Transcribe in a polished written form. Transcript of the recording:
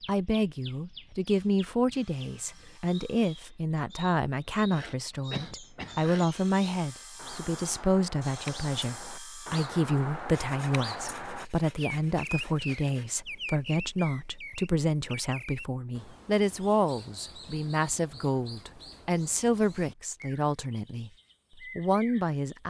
I beg you to give me 40 days, and if in that time I cannot restore it, I will offer my head to be disposed of at your pleasure. I give you the time you ask, but at the end of the 40 days, forget not to present yourself before me. Let its walls be massive gold, and silver bricks laid alternately, one by his